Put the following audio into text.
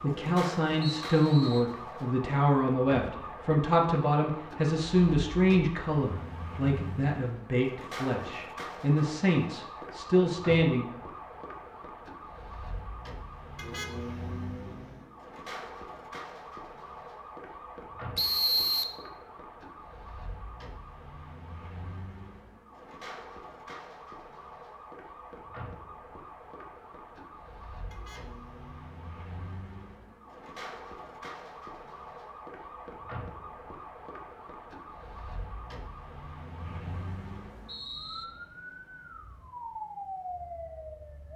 The calcined stonework of the tower on the left, from top to bottom, has assumed a strange color, like that of baked flesh, and the saints, still standing,